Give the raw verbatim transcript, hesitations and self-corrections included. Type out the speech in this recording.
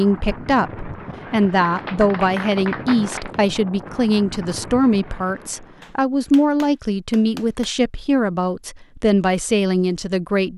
being picked up, and that, though by heading east I should be clinging to the stormy parts, I was more likely to meet with a ship hereabouts than by sailing into the great